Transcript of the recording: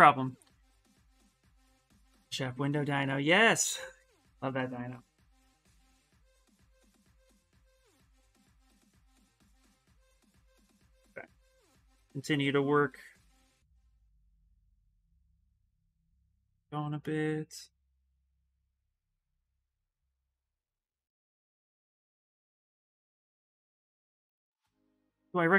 problem. Chef window dino. Yes. Love that dino. Okay. Continue to work. Going a bit. Do I